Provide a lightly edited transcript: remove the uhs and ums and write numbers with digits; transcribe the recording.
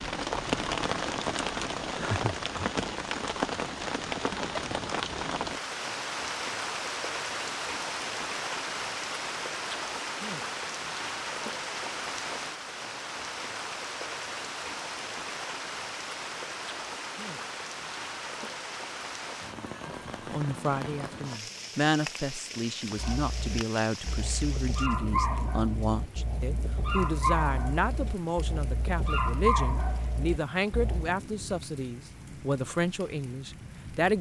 On a Friday afternoon, manifestly she was not to be allowed to pursue her duties unwatched. Who desired not the promotion of the Catholic religion, neither hankered after subsidies, whether French or English, that